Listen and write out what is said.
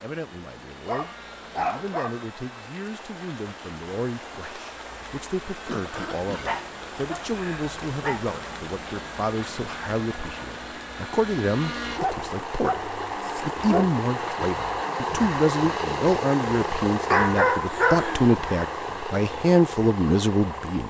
evidently my reward, and even then it would take years to wound them from roaring flesh, which they prefer to all other, for the children will still have a relish for what their fathers so highly appreciate. According to them, it tastes like pork, with even more flavor. The two resolute and well-armed Europeans did not give a thought to an attack by a handful of miserable beings.